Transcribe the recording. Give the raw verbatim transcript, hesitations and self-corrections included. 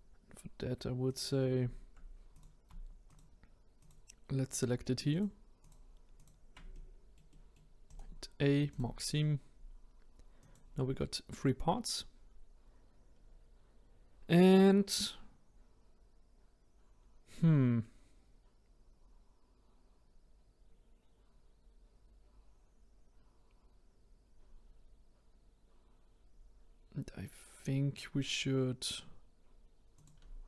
For that I would say, let's select it here. Hit A, mark seam. Now we got three parts. And hmm. And I think we should